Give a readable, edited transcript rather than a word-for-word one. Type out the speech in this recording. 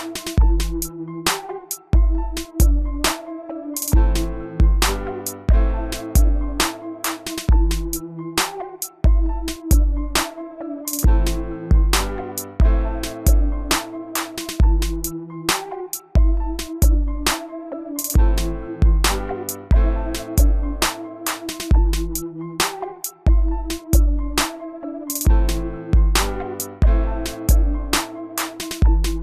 (no speech)